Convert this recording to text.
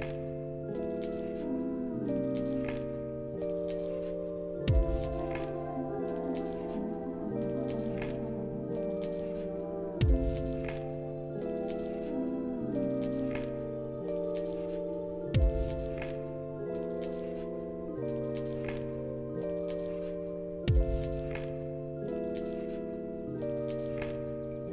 (no speech)